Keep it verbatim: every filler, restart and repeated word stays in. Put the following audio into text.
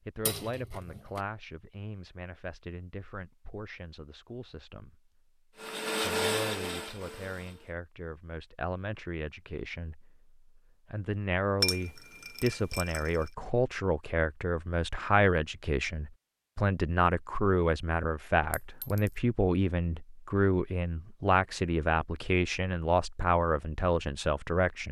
It throws light upon the clash of aims manifested in different portions of the school system. The narrowly utilitarian character of most elementary education, and the narrowly disciplinary or cultural character of most higher education. Discipline did not accrue as matter of fact, when the pupil even grew in laxity of application and lost power of intelligent self-direction.